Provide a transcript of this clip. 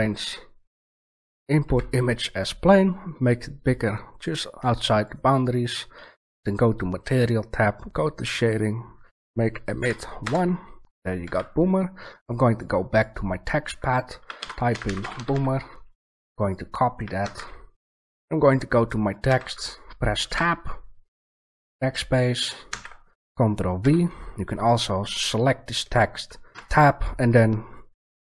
range. Import image as plane, make it bigger just outside the boundaries. Then go to Material tab, go to Shading, make Emit 1. There you got Boomer. I'm going to go back to my text pad, type in Boomer. I'm going to copy that. I'm going to go to my text, press Tab, backspace, Ctrl V. You can also select this text, tab, and then